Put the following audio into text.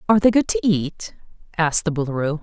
Are they good to eat? asked the Boolooroo.